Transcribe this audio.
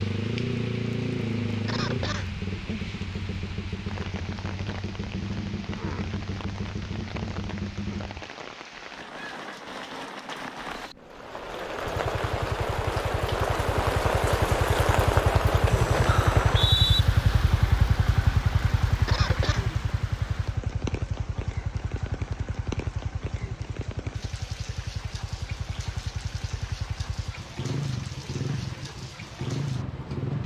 (no speech)